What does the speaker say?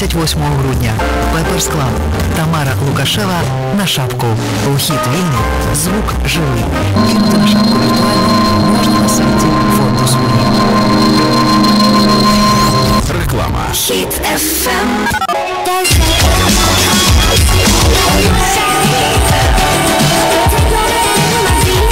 28 грудня. Пепперс Клаб. Тамара Лукашева на шапку. Вхід вільний, звук живий. Кинути на шапку віртуально можна на сайті фонду «Звуні». Реклама. Хіт FM.